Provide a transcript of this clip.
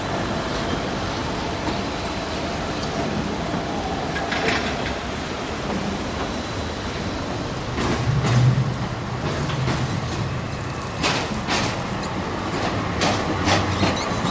(no speech)